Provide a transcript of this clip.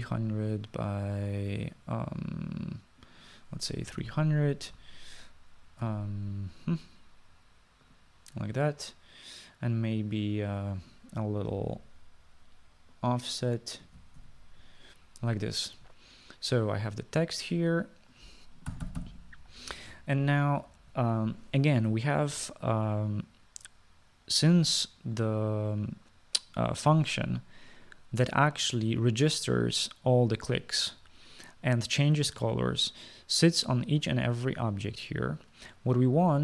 300 by let's say 300, like that, and maybe a little offset like this. So I have the text here, and now again we have since the function that actually registers all the clicks and changes colors sits on each and every object here, what we want